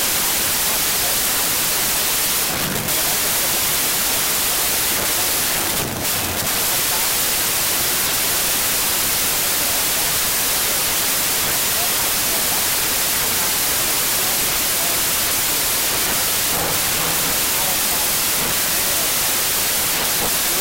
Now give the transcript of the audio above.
(no speech)